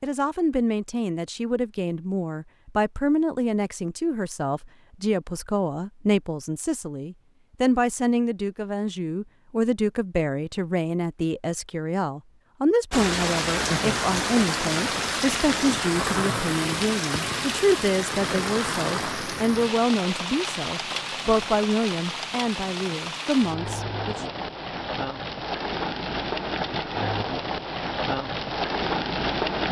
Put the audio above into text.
It has often been maintained that she would have gained more by permanently annexing to herself Giaposcoa, Naples, and Sicily, than by sending the Duke of Anjou or the Duke of Berry to reign at the Escurial. On this point, however, if on any point, respect is due to the opinion of William. The truth is that they were so, and were well known to be so, both by William and by Louis. The monks, which